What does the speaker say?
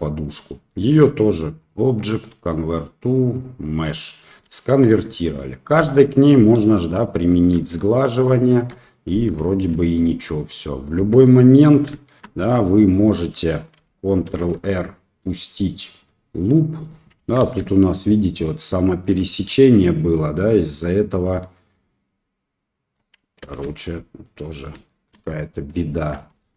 подушку. Ее тоже Object Convert to Mesh сконвертировали. Каждой к ней можно же, да, применить сглаживание, и вроде бы и ничего, все. В любой момент, да, вы можете Ctrl-R пустить луп. Да, тут у нас, видите, вот самопересечение было, да, из-за этого, короче, тоже какая-то беда.